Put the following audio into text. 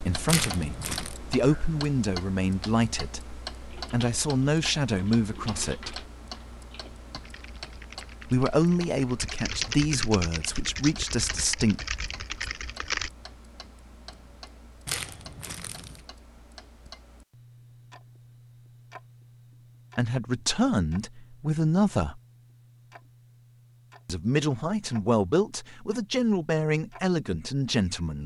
In front of me, the open window remained lighted, and I saw no shadow move across it. We were only able to catch these words, which reached us distinctly. And had returned with another. Of middle height and well built, with a general bearing elegant and gentlemanly.